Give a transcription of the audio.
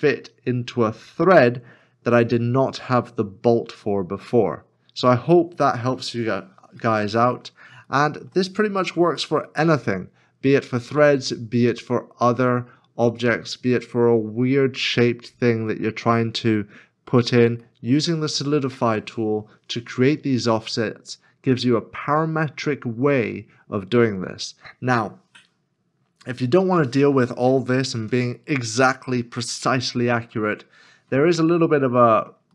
fit into a thread that I did not have the bolt for before. So I hope that helps you guys out. And this pretty much works for anything, be it for threads, be it for other objects, be it for a weird shaped thing that you're trying to put in. Using the Solidify tool to create these offsets gives you a parametric way of doing this. Now, if you don't want to deal with all this and being exactly, precisely accurate, there is a little bit of a